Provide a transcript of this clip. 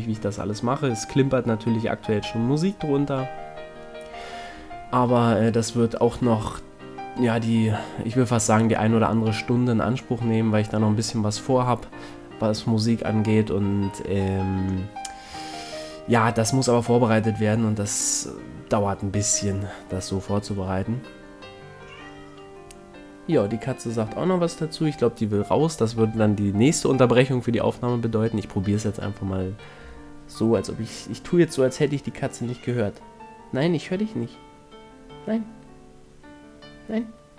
wie ich das alles mache. Es klimpert natürlich aktuell schon Musik drunter. Aber das wird auch noch, ja, ich will fast sagen, die 1 oder andere Stunde in Anspruch nehmen, weil ich da noch ein bisschen was vorhab, was Musik angeht. Und ja, das muss aber vorbereitet werden und das dauert ein bisschen, das so vorzubereiten. Ja, die Katze sagt auch noch was dazu. Ich glaube, die will raus. Das wird dann die nächste Unterbrechung für die Aufnahme bedeuten. Ich probiere es jetzt einfach mal so, als ob ich tue jetzt so, als hätte ich die Katze nicht gehört. Nein, ich höre dich nicht. Nein. Nein.